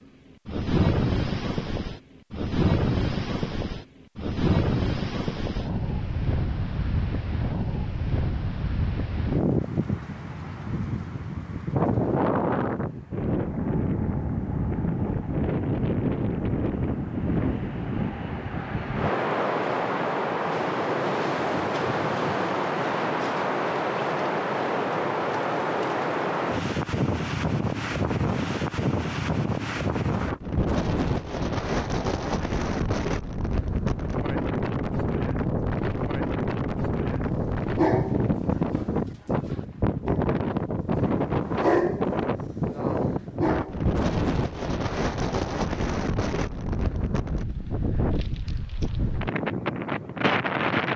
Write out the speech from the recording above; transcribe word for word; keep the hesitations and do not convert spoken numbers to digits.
(no speech)